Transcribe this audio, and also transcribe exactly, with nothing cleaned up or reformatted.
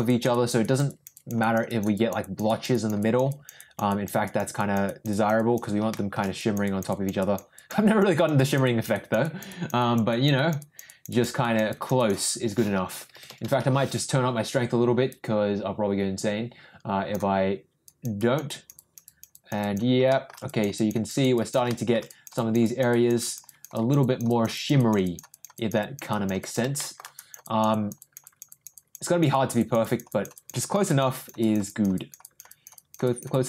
of each other, so it doesn't matter if we get like blotches in the middle. Um, in fact, that's kind of desirable because we want them kind of shimmering on top of each other. I've never really gotten the shimmering effect though, um, but you know, just kind of close is good enough. In fact, I might just turn up my strength a little bit because I'll probably go insane uh, if I don't. And yeah, okay, so you can see we're starting to get some of these areas a little bit more shimmery, if that kind of makes sense. Um, it's going to be hard to be perfect, but just close enough is good. Close